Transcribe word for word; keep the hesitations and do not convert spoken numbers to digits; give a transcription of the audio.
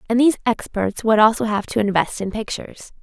And these experts would also have to invest in pictures.